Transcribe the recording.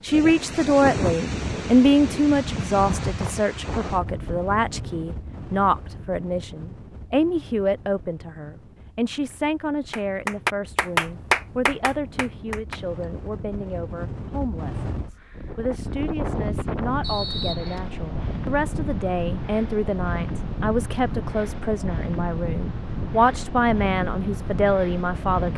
She reached the door at length, and being too much exhausted to search her pocket for the latchkey, knocked for admission. Amy Hewitt opened to her, and she sank on a chair in the first room, where the other two Hewitt children were bending over home lessons, with a studiousness not altogether natural. The rest of the day, and through the night, I was kept a close prisoner in my room, watched by a man on whose fidelity my father